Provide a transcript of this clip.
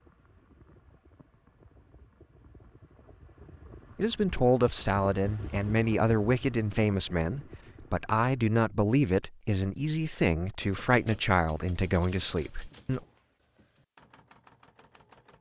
It has been told of Saladin and many other wicked and famous men, but I do not believe it is an easy thing to frighten a child into going to sleep.